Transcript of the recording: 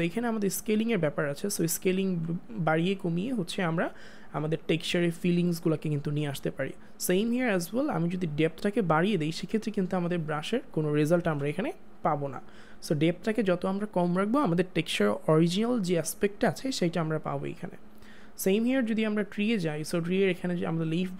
এখানে আমাদের স্কেলিংয়ের ব্যাপার আছে। সো স্কেলিং বাড়িয়ে কমিয়ে হচ্ছে আমরা আমাদের টেক্সচারের ফিলিংসগুলোকে কিন্তু নিয়ে আসতে পারি। সেম হিয়ার অ্যাজ ওয়েল, আমি যদি ডেপথটাকে বাড়িয়ে দিই সেক্ষেত্রে কিন্তু আমাদের ব্রাশের কোনো রেজাল্ট আমরা এখানে পাবো না। সো ডেপথটাকে যত আমরা কম রাখবো আমাদের টেক্সচার অরিজিনাল যে অ্যাসপেক্টটা আছে সেইটা আমরা পাবো এখানে। সেম হিয়ার যদি আমরা ট্রিয়ে যাই, সো ট্রিয়ের এখানে যে আমাদের লিফ